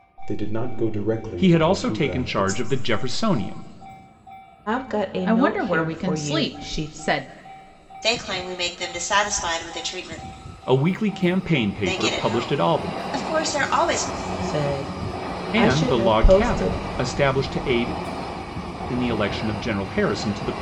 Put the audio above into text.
They did not go directly. He had also taken charge of the Jeffersonian. I've got a I wonder where we can sleep, she said. They claim we make them dissatisfied with the treatment. A weekly campaign paper published at Albany. Of course, they're always said. And the Log Cabin, established to aid in the election of General Harrison to the